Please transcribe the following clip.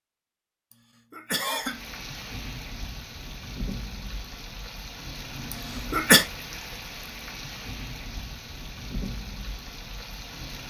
(no speech)